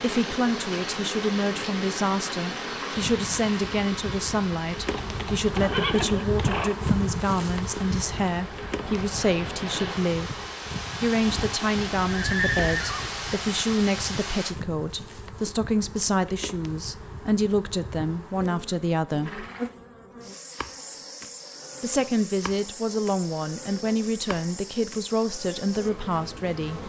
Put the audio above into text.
If he clung to it, he should emerge from disaster. He should ascend again into the sunlight. He should let the bitter water drip from his garments and his hair. He was saved. He should live. He arranged the tiny garments on the bed, the fichu next to the petticoat, the stockings beside the shoes, and he looked at them, one after the other. The second visit was a long one, and when he returned, the kid was roasted and the repast ready.